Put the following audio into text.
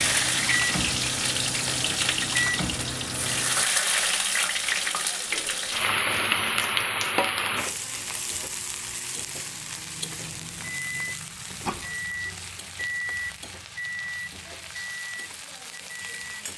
(no speech)